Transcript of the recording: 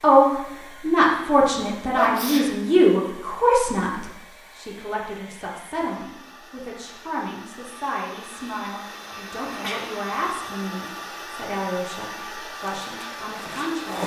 Oh, not fortunate that I'm losing you, of course not. She collected herself suddenly, with a charming society smile. I don't know what you are asking me, said Alyosha, blushing. On the contrary,